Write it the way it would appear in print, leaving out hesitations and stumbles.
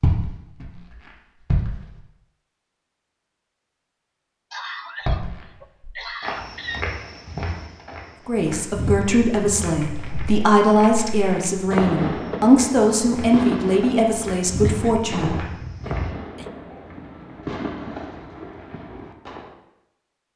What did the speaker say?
Grace of Gertrude Eversley, the idolized heiress of Raynham, amongst those who envied Lady Eversley's good fortune.